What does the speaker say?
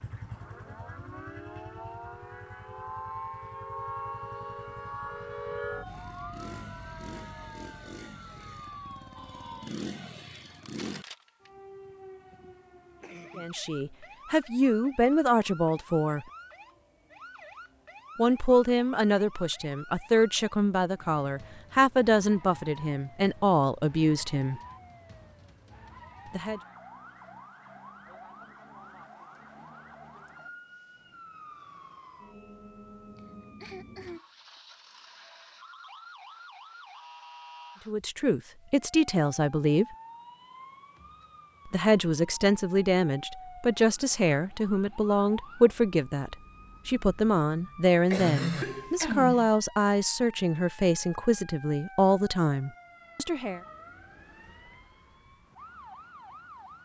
And she, "Have you been with Archibald for?" One pulled him, another pushed him, a third shook him by the collar, half a dozen buffeted him, and all abused him. The head. To its truth, its details, I believe. The hedge was extensively damaged, but Justice Hare, to whom it belonged, would forgive that. She put them on, there and then, Miss Carlyle's eyes searching her face inquisitively all the time. Mr. Hare.